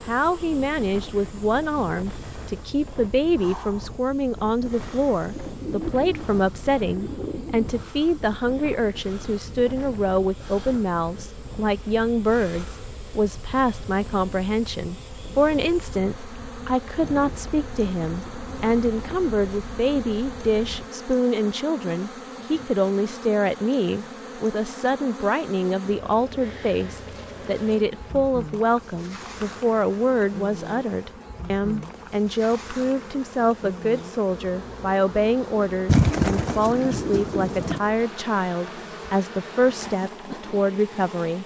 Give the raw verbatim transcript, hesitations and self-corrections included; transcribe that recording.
how he managed with one arm to keep the baby from squirming onto the floor, the plate from upsetting, and to feed the hungry urchins who stood in a row with open mouths, like young birds, was past my comprehension. For an instant I could not speak to him, and encumbered with baby, dish, spoon, and children, he could only stare at me with a sudden brightening of the altered face that made it full of welcome before a word was uttered. And Job proved himself a good soldier by obeying orders and falling asleep like a tired child as the first step toward recovery.